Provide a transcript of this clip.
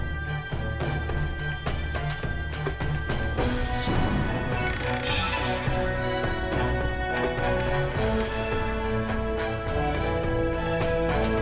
(no speech)